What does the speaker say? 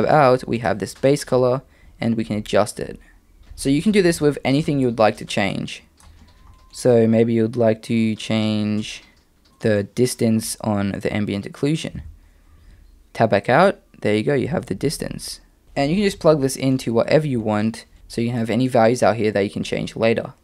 out, we have this base color and we can adjust it. So you can do this with anything you would like to change. So maybe you'd like to change the distance on the ambient occlusion. Tab back out, there you go, you have the distance. And you can just plug this into whatever you want, so you can have any values out here that you can change later.